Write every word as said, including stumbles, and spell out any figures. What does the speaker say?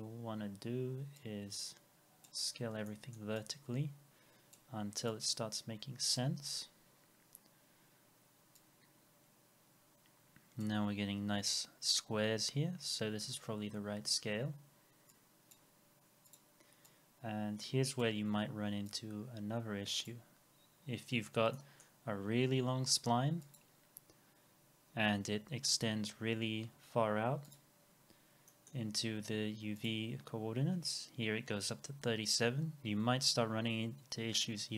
What we want to do is scale everything vertically until it starts making sense. Now we're getting nice squares here, so this is probably the right scale. And here's where you might run into another issue. If you've got a really long spline and it extends really far out into the U V coordinates, here it goes up to thirty-seven, you might start running into issues here.